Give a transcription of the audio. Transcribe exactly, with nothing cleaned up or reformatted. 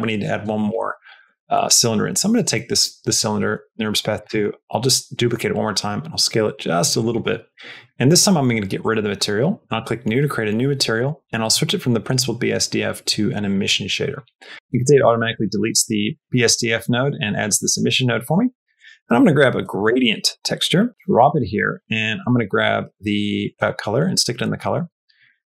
we need to add one more uh, cylinder in. So I'm going to take this, this cylinder, NURBS path two. I'll just duplicate it one more time and I'll scale it just a little bit. And this time I'm going to get rid of the material. I'll click new to create a new material, and I'll switch it from the principled B S D F to an emission shader. You can see it automatically deletes the B S D F node and adds this emission node for me. And I'm going to grab a gradient texture, drop it here, and I'm going to grab the uh, color and stick it in the color.